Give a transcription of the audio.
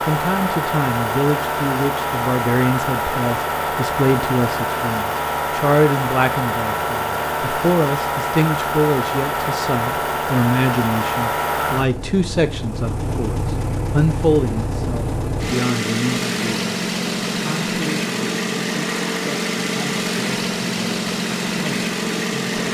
From time to time, the village through which the barbarians had passed displayed to us its ruins, charred and blackened by fire. Before us, distinguishable as yet to sight or imagination, lie two sections of the forest, unfolding itself beyond the